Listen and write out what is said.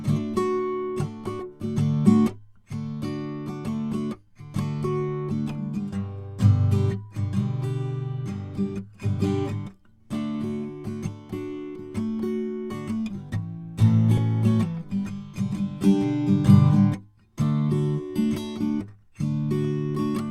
(no speech)